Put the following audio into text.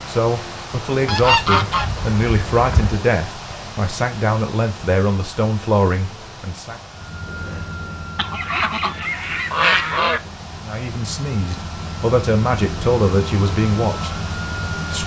So, utterly exhausted and nearly frightened to death, I sank down at length there on the stone flooring, and I even sneezed, or that her magic told her that she was being watched.